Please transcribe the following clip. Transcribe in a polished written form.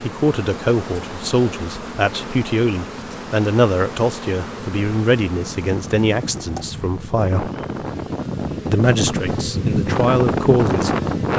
He quartered a cohort of soldiers at Puteoli and another at Ostia to be in readiness against any accidents from fire. The magistrates, in the trial of causes,